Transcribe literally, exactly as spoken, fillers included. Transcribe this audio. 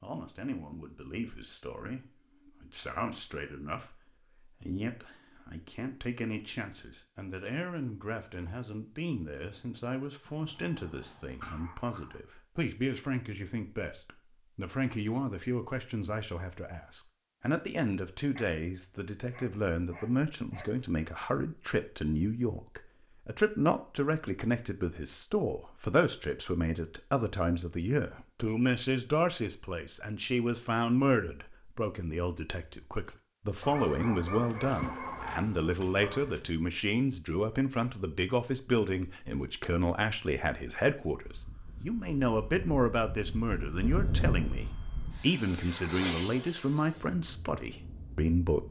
Almost anyone would believe his story. It sounds straight enough. And yet I can't take any chances. And that Aaron Grafton hasn't been there since I was forced into this thing, I'm positive. Please, be as frank as you think best. The franker you are, the fewer questions I shall have to ask. And at the end of two days, the detective learned that the merchant was going to make a hurried trip to New York. A trip not directly connected with his store, for those trips were made at other times of the year. To Missus Darcy's place, and she was found murdered, broke in the old detective quickly. The following was well done, and a little later the two machines drew up in front of the big office building in which Colonel Ashley had his headquarters. You may know a bit more about this murder than you're telling me, even considering the latest from my friend Spotty. Green Book.